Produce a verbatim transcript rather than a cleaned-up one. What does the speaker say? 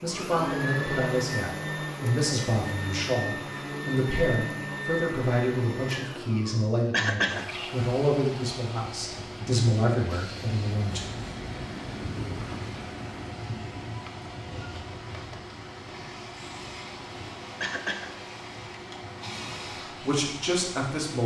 Mister Baughman never put out his hand, and Missus Baughman was shocked, and the pair, further provided with a bunch of keys and a lighted lamp, went all over the dismal house, dismal everywhere but in the room too. Which just at this moment